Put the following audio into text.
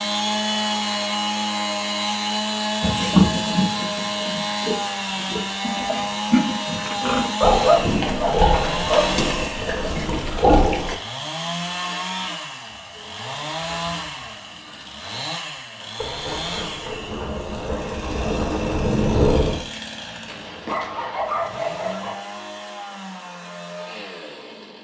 (no speech)